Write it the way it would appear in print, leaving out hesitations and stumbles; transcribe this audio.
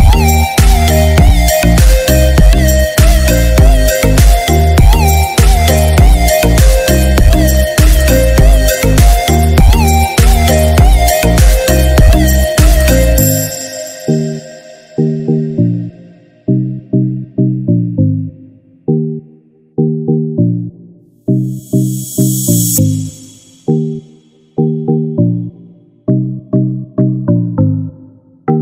(no speech)